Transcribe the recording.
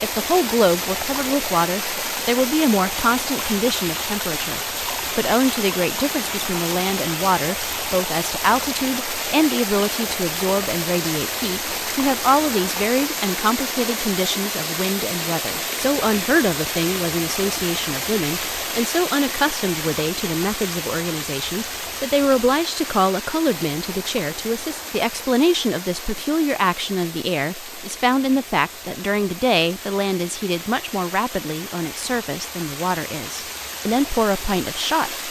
If the whole globe were covered with water, there would be a more constant condition of temperature. But owing to the great difference between the land and water, both as to altitude and the ability to absorb and radiate heat, we have all of these varied and complicated conditions of wind and weather. So unheard of a thing was an association of women, and so unaccustomed were they to the methods of organization, that they were obliged to call a colored man to the chair to assist. The explanation of this peculiar action of the air is found in the fact that during the day the land is heated much more rapidly on its surface than the water is. And then pour a pint of shot